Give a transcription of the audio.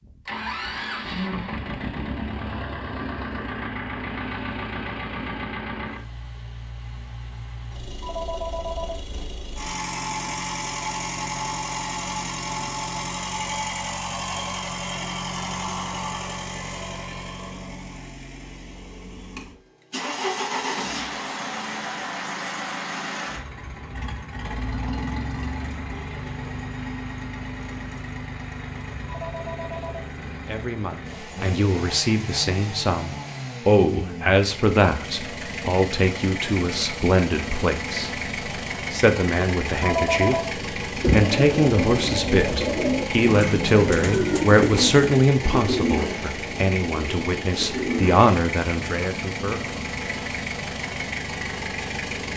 every month, and you will receive the same sum. Oh, as for that, I'll take you to a splendid place, said the man with the handkerchief, and taking the horse's bit, he led the Tilbury where it was certainly impossible for anyone to witness the honor that Andrea conferred.